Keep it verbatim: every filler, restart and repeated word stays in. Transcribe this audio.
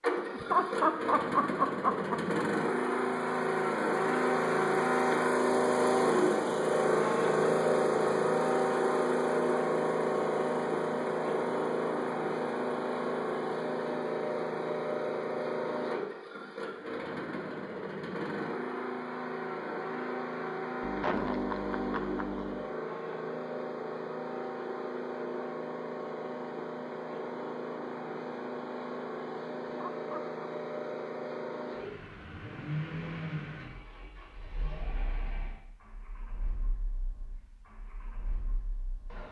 (no speech)